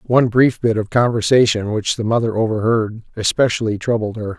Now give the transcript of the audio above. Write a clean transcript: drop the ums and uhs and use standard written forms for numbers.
One brief bit of conversation which the mother overheard especially troubled her.